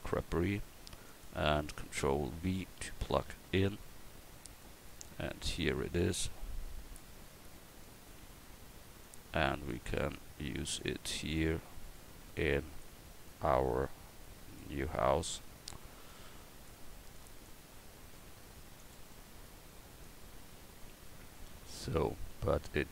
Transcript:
grabbery, and Control V to plug in, and here it is, and we can use it here in our new house. So, but it